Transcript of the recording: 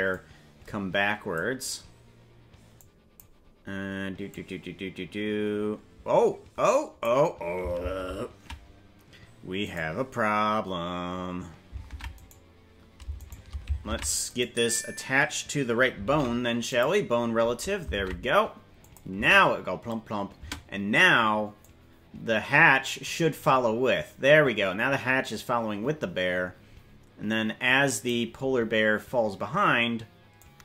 come backwards. Oh! We have a problem. Let's get this attached to the right bone then, shall we? Bone relative. There we go. Now it go plump plump. And now the hatch should follow with. There we go. Now the hatch is following with the bear. And then as the polar bear falls behind,